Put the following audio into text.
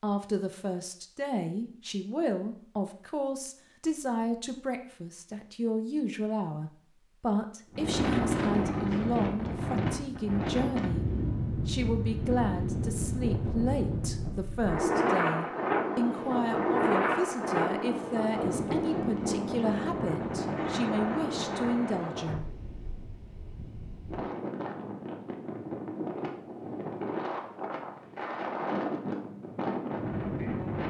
After the first day, she will, of course, desire to breakfast at your usual hour. But if she has had a long, fatiguing journey, she will be glad to sleep late the first day. Inquire of your visitor if there is any particular habit she may wish to indulge in.